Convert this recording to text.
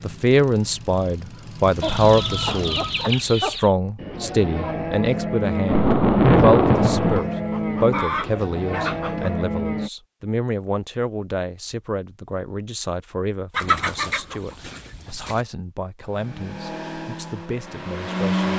The fear inspired by the power of the sword, in so strong, steady, and expert a hand, quelled the spirit both of cavaliers and levellers. The memory of one terrible day separated the great regicide forever from the house of Stuart, was heightened by calamities which the best administration